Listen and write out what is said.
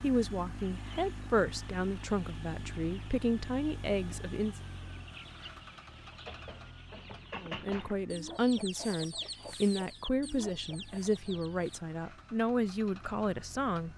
He was walking head first down the trunk of that tree, picking tiny eggs of insects, and quite as unconcerned, in that queer position as if he were right side up. No, as you would call it a song.